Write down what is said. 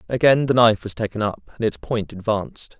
Again the knife was taken up, and its point advanced.